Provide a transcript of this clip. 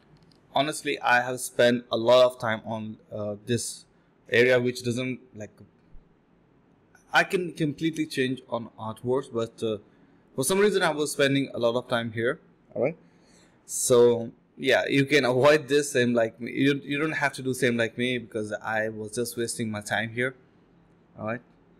Honestly, I have spent a lot of time on this area, which doesn't like, I can completely change on artworks, but for some reason I was spending a lot of time here. All right, so yeah, you can avoid this same like me. You don't have to do same like me, because I was just wasting my time here. All right,